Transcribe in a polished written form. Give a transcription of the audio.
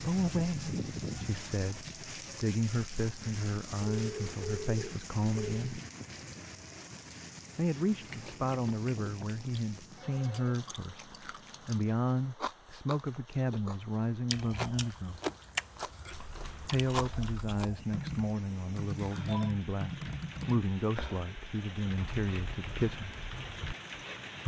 Go away, she said, digging her fist into her eyes until her face was calm again. They had reached the spot on the river where he had seen her first, and beyond, the smoke of the cabin was rising above the undergrowth. Hale opened his eyes next morning on the little old woman in black, moving ghost-like through the dim interior to the kitchen.